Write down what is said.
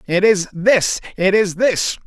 It is this. It is this.